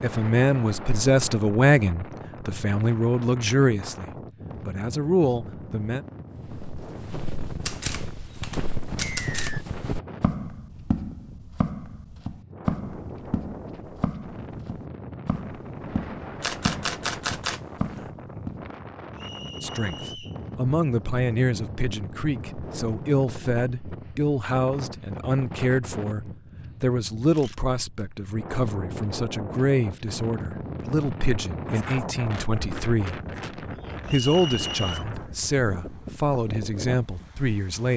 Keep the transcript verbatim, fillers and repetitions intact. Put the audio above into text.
If a man was possessed of a wagon, the family rode luxuriously, but as a rule the men strength. Among the pioneers of Pigeon Creek, so ill-fed, ill-housed, and uncared for, there was little prospect of recovery from such a grave disorder. Little Pigeon, in eighteen twenty-three. His oldest child, Sarah, followed his example three years later.